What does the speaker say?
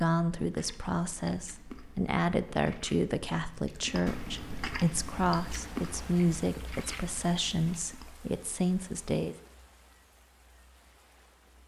gone through this process and added thereto the Catholic Church, its cross, its music, its processions, its saints' days.